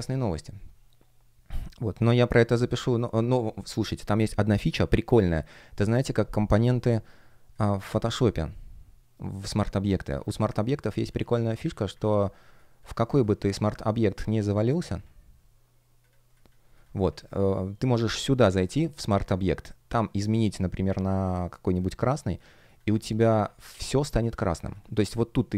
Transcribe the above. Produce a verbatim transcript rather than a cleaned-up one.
новости. Вот, но я про это запишу. Но, но слушайте, там есть одна фича прикольная. Это, знаете, как компоненты а, в фотошопе, в смарт-объекты. У смарт-объектов есть прикольная фишка, что в какой бы ты смарт-объект не завалился, вот, э, ты можешь сюда зайти в смарт-объект, там изменить, например, на какой-нибудь красный, и у тебя все станет красным. То есть вот тут ты